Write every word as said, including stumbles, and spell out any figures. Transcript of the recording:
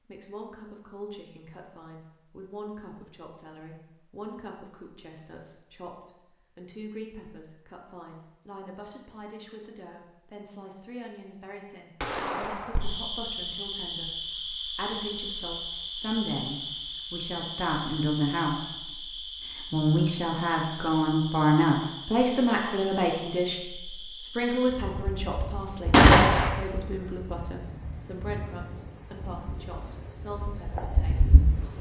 Mix one cup of cold chicken cut fine with one cup of chopped celery, one cup of cooked chestnuts, chopped, and two green peppers, cut fine. Line a buttered pie dish with the dough, then slice three onions very thin, and then cook in hot butter until tender. Add a pinch of salt. Someday we shall start and build a house. When we shall have gone far enough. Place the mackerel in a baking dish. Sprinkle with pepper and chopped parsley, a tablespoonful of butter, some breadcrumbs, and parsley chopped, salt and pepper to taste.